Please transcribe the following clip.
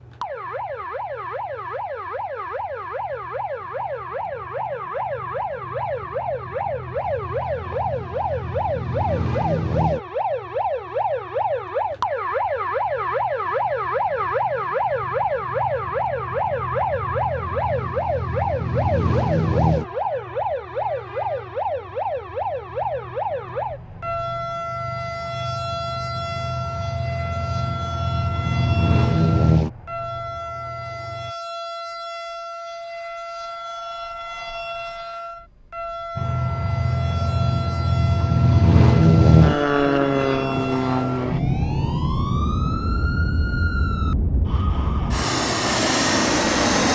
(no speech)